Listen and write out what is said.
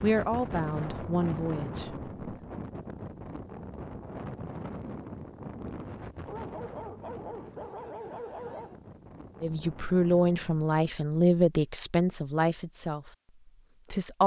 We are all bound one voyage. If you purloined from life and live at the expense of life itself, 'tis